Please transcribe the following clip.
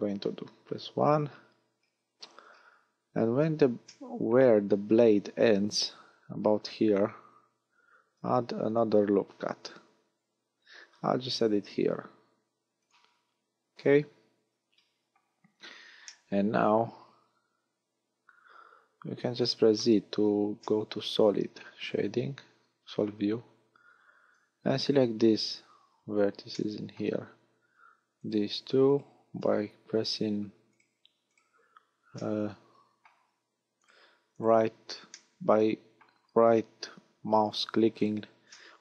going to do. Press 1, and where the blade ends, about here, add another loop cut. I'll just add it here. Okay, and now you can just press Z to go to solid shading, solid view, and select these vertices in here, these two, by pressing right mouse clicking